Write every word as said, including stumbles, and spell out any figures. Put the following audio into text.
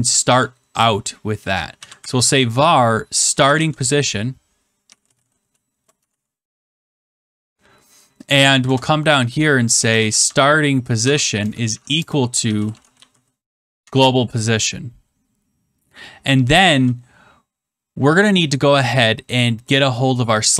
start out with that. So we'll say var starting position. And we'll come down here and say starting position is equal to global position. And then we're going to need to go ahead and get a hold of our